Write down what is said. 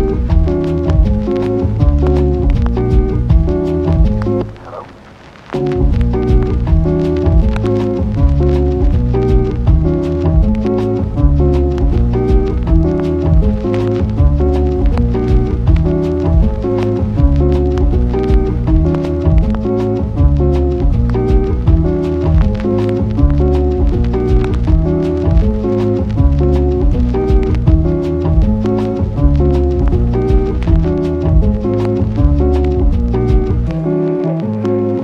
(no speech)